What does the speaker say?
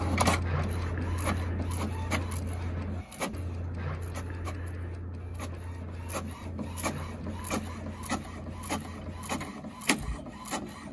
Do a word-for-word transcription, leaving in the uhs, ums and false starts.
(no speech)